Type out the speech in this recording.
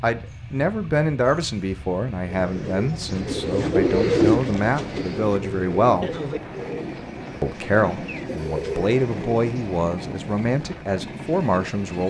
I'd never been in Darvison before, and I haven't been since I don't know the map of the village very well. Old Carol, and what blade of a boy he was, as romantic as 4 Marsham's rolled